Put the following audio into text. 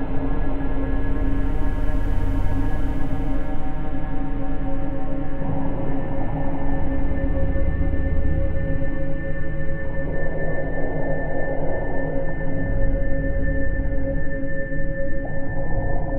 (no speech)